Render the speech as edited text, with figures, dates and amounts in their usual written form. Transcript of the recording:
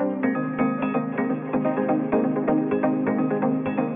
(no speech)